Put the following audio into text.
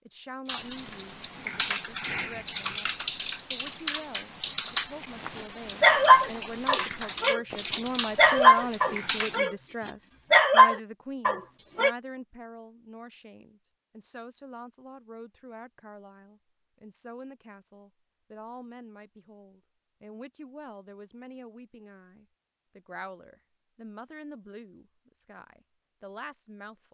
It shall not move you, said the bishop, directing him thus, for wit you well, the Pope must you obey, and it were not the Pope's worship, nor my poor honesty to wit you distress, neither the Queen, neither in peril nor shamed. And so Sir Launcelot rode throughout Carlisle, and so in the castle, that all men might behold. And wit you well there was many a weeping eye, the growler, the mother in the blue, the sky, the last mouthful